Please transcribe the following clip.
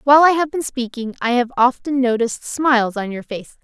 While I have been speaking, I have often noticed smiles on your face.